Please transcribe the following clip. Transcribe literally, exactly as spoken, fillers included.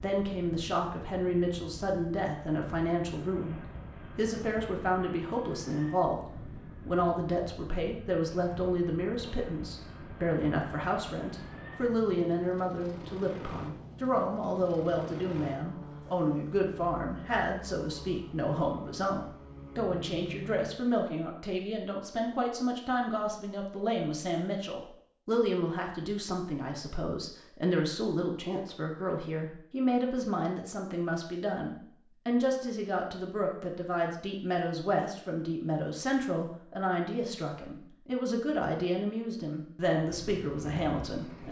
Then came the shock of Henry Mitchell's sudden death and of financial ruin. His affairs were found to be hopelessly involved. When all the debts were paid, there was left only the merest pittance, barely enough for house rent, for Lillian and her mother to live upon. Jerome, although a well-to-do man, owning a good farm, had, so to speak, no home of his own. "Go and change your dress for milking, Octavia, and don't spend quite so much time gossiping up the lane with Sam Mitchell. Lillian will have to do something, I suppose, and there is so little chance for a girl here." He made up his mind that something must be done, and just as he got to the brook that divides Deep Meadows West from Deep Meadows Central, an idea struck him. It was a good idea and amused him. Then the speaker was a Hamilton,